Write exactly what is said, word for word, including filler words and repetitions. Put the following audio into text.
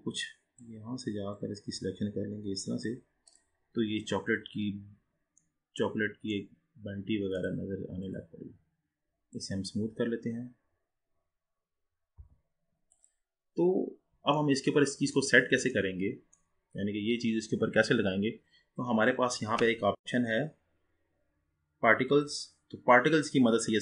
कुछ यहाँ से जाकर इसकी सिलेक्शन कर लेंगे इस तरह से, तो ये चॉकलेट की चॉकलेट की एक बंटी वगैरह नज़र आने लग पड़ी। इसे हम स्मूथ कर लेते हैं। तो अब हम इसके ऊपर इस चीज़ को सेट कैसे करेंगे, यानी कि ये चीज़ इसके ऊपर कैसे लगाएंगे। तो हमारे पास यहाँ पे एक ऑप्शन है पार्टिकल्स, तो पार्टिकल्स की मदद से ये